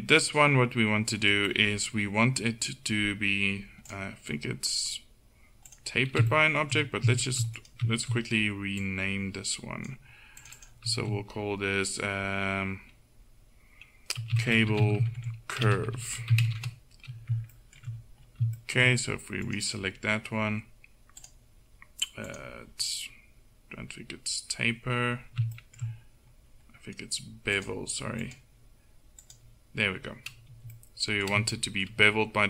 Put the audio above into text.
This one, what we want to do is we want it to be, I think it's tapered by an object, but let's quickly rename this one. So we'll call this cable curve. Okay, so if we reselect that one, don't think it's taper, I think it's bevel, sorry. There we go. So you want it to be beveled by